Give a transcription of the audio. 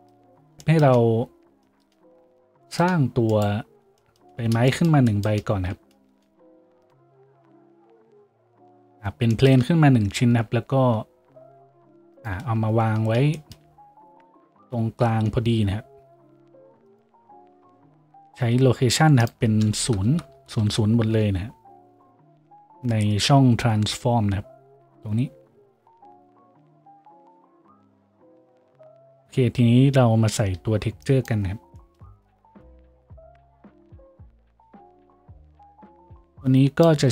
ให้เราสร้างตัวใบไม้ขึ้นมา1ใบก่อนครับเป็นเพลนขึ้นมา1ชิ้นครับแล้วก็เอามาวางไว้ตรงกลางพอดีนะครับใช้โลเคชันนะครับเป็น0 หมดเลยนะครับในช่อง transform นะครับตรงนี้โอเคทีนี้เรามาใส่ตัว texture กันนะครับตัวนี้ก็จะ